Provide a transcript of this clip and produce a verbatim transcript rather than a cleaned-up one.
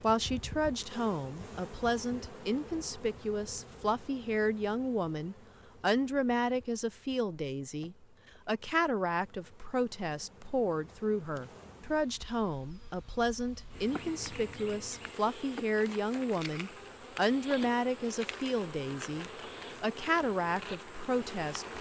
While she trudged home, a pleasant, inconspicuous, fluffy-haired young woman, undramatic as a field daisy, a cataract of protest poured through her. Trudged home, a pleasant, inconspicuous, fluffy-haired young woman, undramatic as a field daisy, a cataract of protest